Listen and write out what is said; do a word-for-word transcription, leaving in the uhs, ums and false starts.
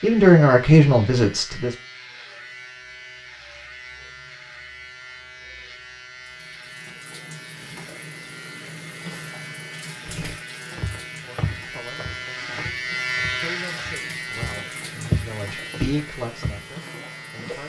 Even during our occasional visits to this B collects nectar.